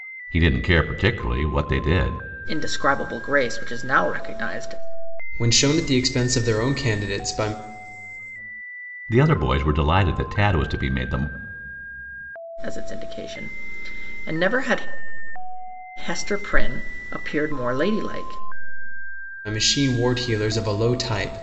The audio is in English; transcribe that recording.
He didn't care particularly what they did. Indescribable grace, which is now recognized. When shown at the expense of their own candidates by... The other boys were delighted that Tad was to be made them as its indication. And never had Hester Prynne appeared more ladylike. Machine ward healers of a low type.